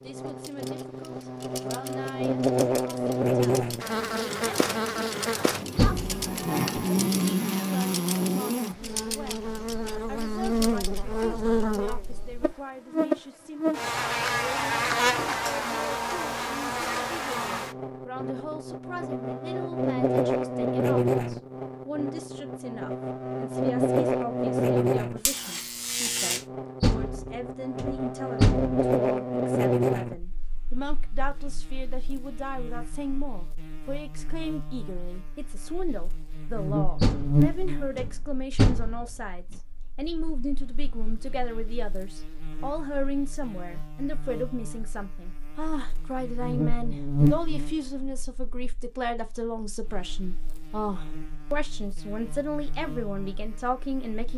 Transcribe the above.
This would seem difficult. Well, they require that they should simply around the whole surprisingly little advantages taken off. One district's enough, and Sviazky is obviously in the opposition, he said, words evidently intelligible to all except Levin. The monk doubtless feared that he would die without saying more, for he exclaimed eagerly, "It's a swindle! The law!" Levin heard exclamations on all sides, and he moved into the big room together with the others, all hurrying somewhere, and afraid of missing something. "Ah," cried the dying man, with all the effusiveness of a grief declared after long suppression. "Ah." Questions when suddenly everyone began talking and making